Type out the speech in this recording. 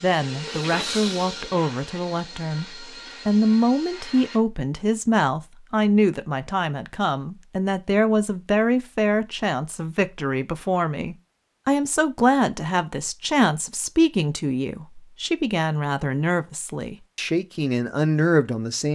Then the rector walked over to the lectern, and the moment he opened his mouth, I knew that my time had come, and that there was a very fair chance of victory before me. "I am so glad to have this chance of speaking to you," she began rather nervously, shaking and unnerved on the same